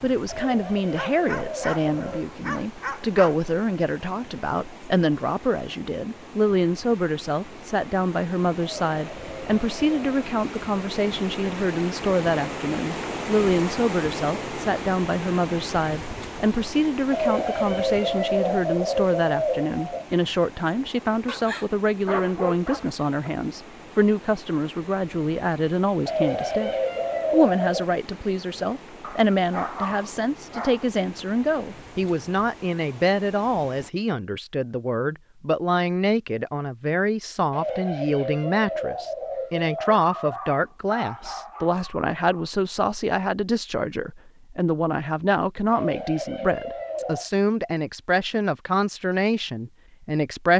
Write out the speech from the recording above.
"But it was kind of mean to Harriet," said Anne rebukingly, "to go with her and get her talked about, and then drop her as you did." Lillian sobered herself, sat down by her mother's side, and proceeded to recount the conversation she had heard in the store that afternoon. Lillian sobered herself, sat down by her mother's side, and proceeded to recount the conversation she had heard in the store that afternoon. In a short time she found herself with a regular and growing business on her hands, for new customers were gradually added and always came to stay. "A woman has a right to please herself, and a man ought to have sense to take his answer and go." He was not in a bed at all, as he understood the word, but lying naked on a very soft and yielding mattress, in a trough of dark glass. "The last one I had was so saucy I had to discharge her, and the one I have now cannot make decent bread." Assumed an expression of consternation, an expression